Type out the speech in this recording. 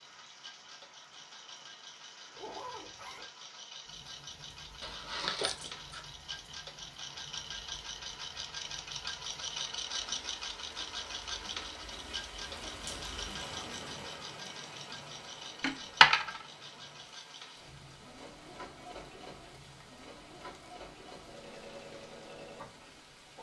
(no speech)